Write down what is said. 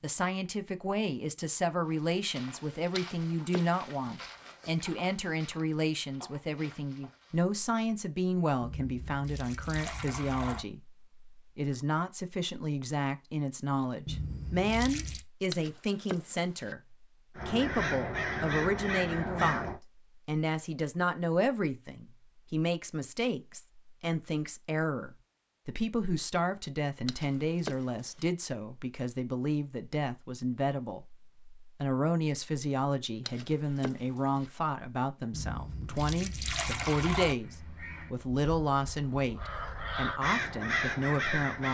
The scientific way is to sever relations with everything you do not want, and to enter into relations with everything you. No science of being well can be founded on current physiology. It is not sufficiently exact in its knowledge. Man is a thinking center, capable of originating thought, and as he does not know everything, he makes mistakes and thinks error. The people who starved to death in 10 days or less did so because they believed that death was inevitable. An erroneous physiology had given them a wrong thought about themselves. 20 to 40 days with little loss in weight, and often with no apparent loss